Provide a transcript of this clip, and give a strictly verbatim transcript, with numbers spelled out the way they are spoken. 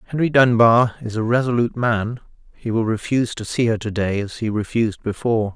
Henry Dunbar is a resolute man. He will refuse to see her today as he refused before.